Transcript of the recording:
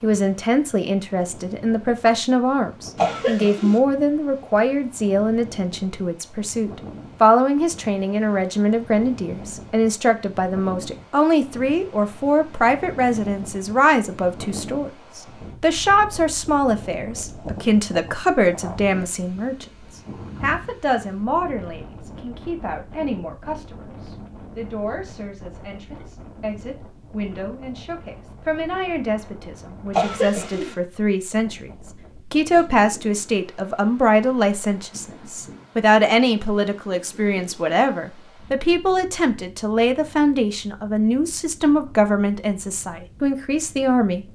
He was intensely interested in the profession of arms, and gave more than the required zeal and attention to its pursuit. Following his training in a regiment of grenadiers, and instructed by the most, only 3 or 4 private residences rise above 2 stories. The shops are small affairs, akin to the cupboards of Damascene merchants. Half a dozen modern ladies can keep out any more customers. The door serves as entrance, exit, window, and showcase. From an iron despotism, which existed for 3 centuries, Quito passed to a state of unbridled licentiousness. Without any political experience whatever, the people attempted to lay the foundation of a new system of government and society. To increase the army,